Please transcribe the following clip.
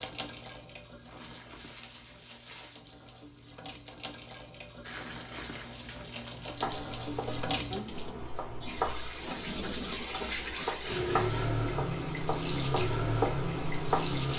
(no speech)